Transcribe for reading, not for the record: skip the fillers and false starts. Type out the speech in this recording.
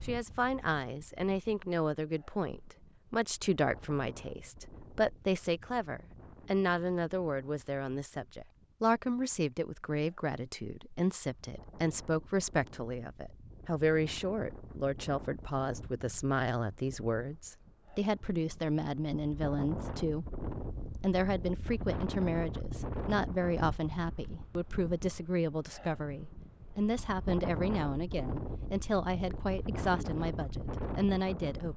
She has fine eyes, and I think no other good point. Much too dark for my taste, but they say clever,' and not another word was there on the subject. Larcom received it with grave gratitude, and sipped it, and spoke respectfully of it. 'How very short!' Lord Chelford paused with a smile at these words. They had produced their madmen and villains too, and there had been frequent intermarriages, not very often happy, would prove a disagreeable discovery, and this happened every now and again, until I had quite exhausted my budget, and then I did open